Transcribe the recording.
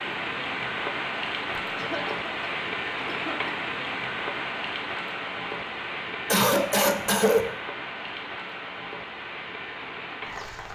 (no speech)